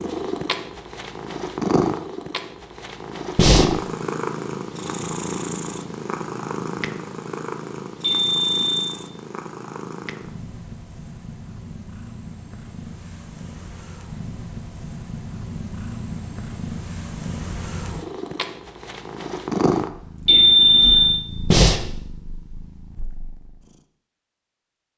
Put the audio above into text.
(no speech)